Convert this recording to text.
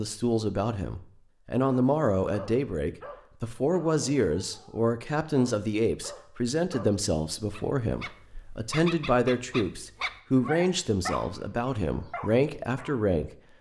the stools about him. And on the morrow at daybreak, the 4 wazirs, or captains of the apes, presented themselves before him, attended by their troops, who ranged themselves about him, rank after rank,